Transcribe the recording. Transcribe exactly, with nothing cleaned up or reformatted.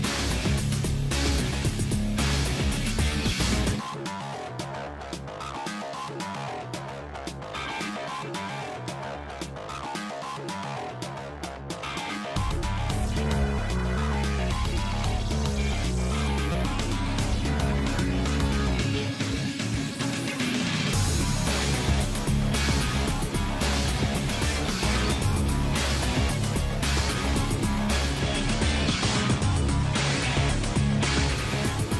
(no speech)